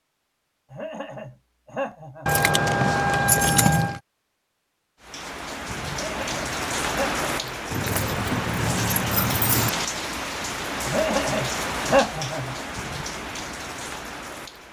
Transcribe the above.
(no speech)